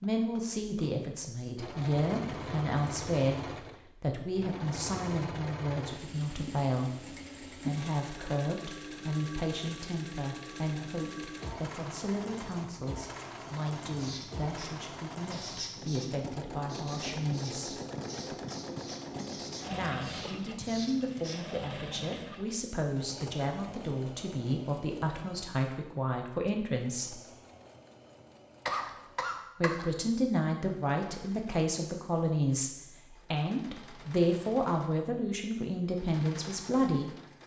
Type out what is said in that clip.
Men will see the efforts made here and elsewhere that we have been silent when words would not avail, and have curbed an impatient temper, and hoped that conciliatory counsels might do that which could not be effected by harsh means. Now, in determining the form of the aperture, we suppose the jamb of the door to be of the utmost height required for entrance. Great Britain denied the right in the case of the colonies, and therefore our revolution for independence was bloody.